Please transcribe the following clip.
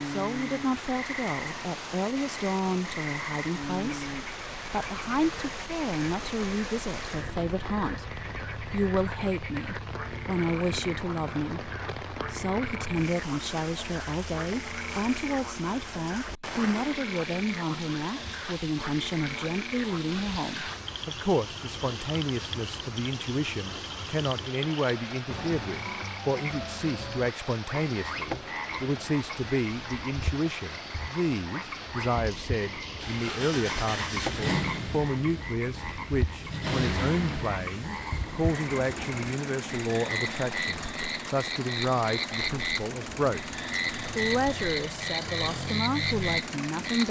So he did not fail to go at earliest dawn to her hiding place, but the hind took care not to revisit her favorite haunt. "You will hate me, and I wish you to love me." So he tended and cherished her all day, and towards nightfall he knotted a ribbon round her neck with the intention of gently leading her home. Of course the spontaneousness of the intuition cannot in any way be interfered with, for if it ceased to act spontaneously it would cease to be the intuition. These, as I have said in the earlier part of this book, form a nucleus which, on its own plane, calls into action the universal law of attraction, thus giving rise to the principle of growth. "Pleasures," said Belostoma, who liked nothing